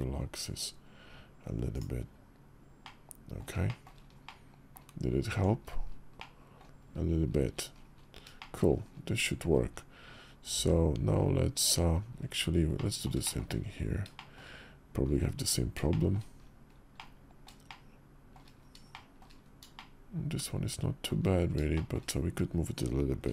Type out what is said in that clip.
relax this a little bit. Okay. Did it help? A little bit. Cool. This should work. So now let's actually let's do the same thing here. Probably have the same problem. This one is not too bad really, but we could move it a little bit.